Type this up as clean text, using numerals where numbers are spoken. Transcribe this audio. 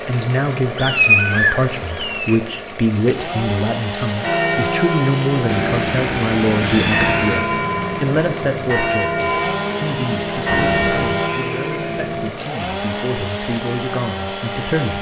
And now give back to me my parchment, which, being writ in the Latin tongue, is truly no more than a cartel to my lord the Emperor, and let us set forth joyfully. Indeed, should never effect the king before him 3 days agone, and determined